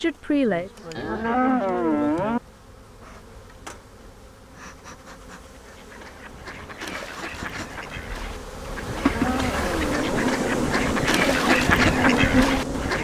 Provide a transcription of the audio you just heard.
Prelate.